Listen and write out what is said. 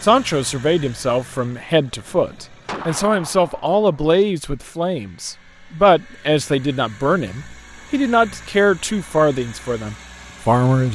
Sancho surveyed himself from head to foot, and saw himself all ablaze with flames. But, as they did not burn him, he did not care 2 farthings for them. Farmers